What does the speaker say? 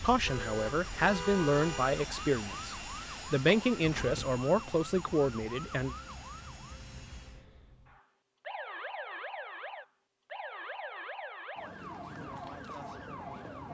Caution, however, has been learned by experience. The banking interests are more closely coordinated and